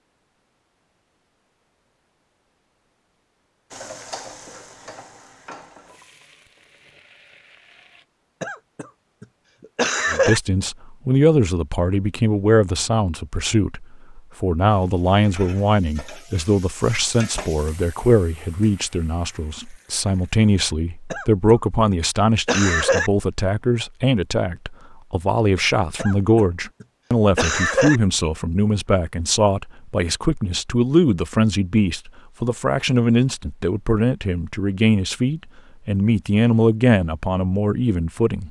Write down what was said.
Distance when the others of the party became aware of the sounds of pursuit, for now the lions were whining as though the fresh scent spore of their quarry had reached their nostrils. Simultaneously, there broke upon the astonished ears of both attackers and attacked a volley of shots from the gorge. In an effort, he threw himself from Numa's back and sought, by his quickness, to elude the frenzied beast for the fraction of an instant that would permit him to regain his feet and meet the animal again upon a more even footing.